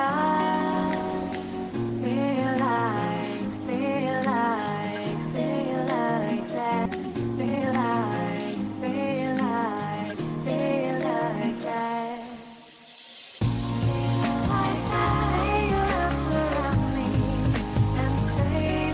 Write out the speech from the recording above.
(no speech)